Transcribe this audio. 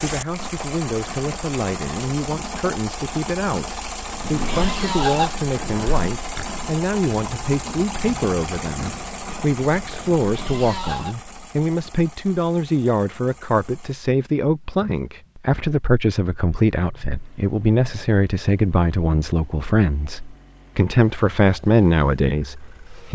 to the house with windows to let the light in, and you want curtains to keep it out. You plastered the walls to make them white, and now you want to paste blue paper over them. We've waxed floors to walk on, and we must pay $2 a yard for a carpet to save the oak plank. After the purchase of a complete outfit, it will be necessary to say goodbye to one's local friends. Contempt for fast men nowadays.